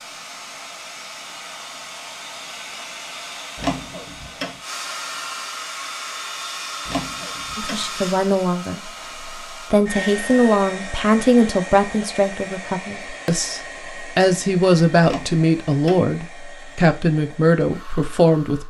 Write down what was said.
Until she could run no longer. Then to hasten along, panting until breath and strength were recovered. As he was about to meet a lord, Captain McMurdo performed with